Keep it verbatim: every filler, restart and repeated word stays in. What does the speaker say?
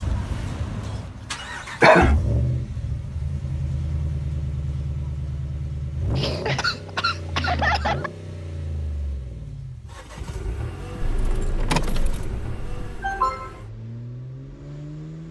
(no speech)